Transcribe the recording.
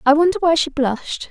I wonder why she blushed.